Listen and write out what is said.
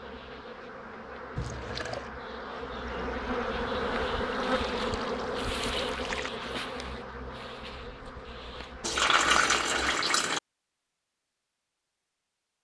(no speech)